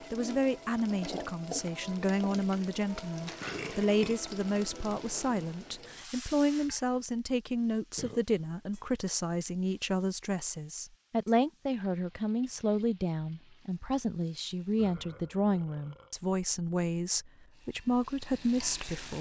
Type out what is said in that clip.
There was a very animated conversation going on among the gentlemen. The ladies for the most part were silent, employing themselves in taking notes of the dinner and criticising each other's dresses. At length they heard her coming slowly down, and presently she re-entered the drawing room. Voice and ways which Margaret had missed before.